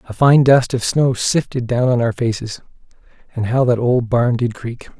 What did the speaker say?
A fine dust of snow sifted down on our faces, and how that old barn did creak.